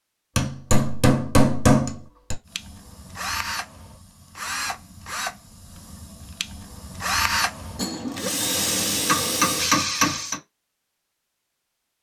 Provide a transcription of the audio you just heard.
(no speech)